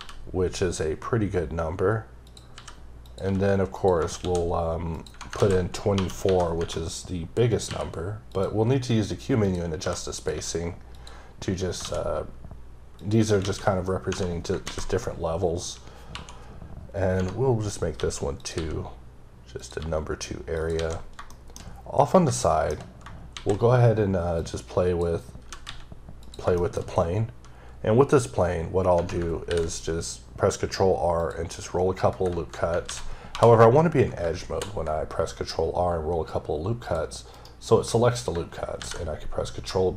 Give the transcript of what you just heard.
which is a pretty good number. And then of course we'll put in 24, which is the biggest number, but we'll need to use the Q menu and adjust the spacing to just, these are just kind of representing just different levels. And we'll just make this one 2, just a number 2 area. Off on the side, we'll go ahead and just play with the plane. And with this plane, what I'll do is just press Control R and just roll a couple of loop cuts. However, I want to be in edge mode when I press Control R and roll a couple of loop cuts, so it selects the loop cuts, and I can press Control